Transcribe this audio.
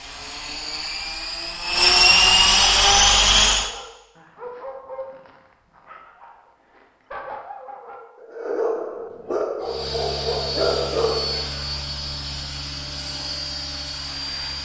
(no speech)